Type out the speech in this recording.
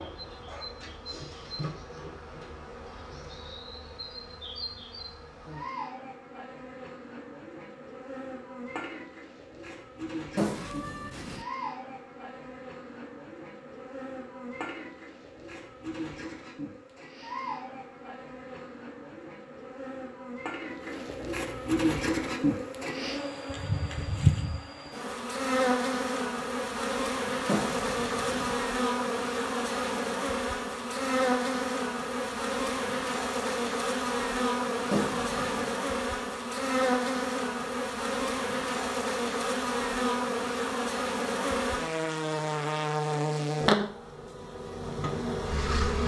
(no speech)